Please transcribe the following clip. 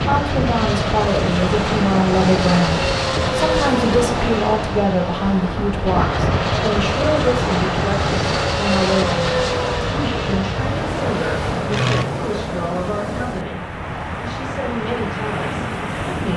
Tom came down as quietly as if he were on level ground. Sometimes he disappeared altogether behind the huge blocks, and a shrill whistle would direct us on our way back. In China Silver, the English girl of our company. She said many times,